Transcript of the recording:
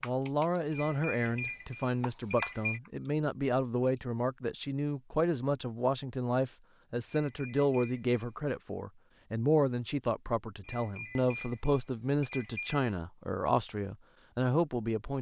While Laura is on her errand to find Mr. Buckstone, it may not be out of the way to remark that she knew quite as much of Washington life as Senator Dilworthy gave her credit for, and more than she thought proper to tell him of for the post of Minister to China or Austria, and I hope will be appointed.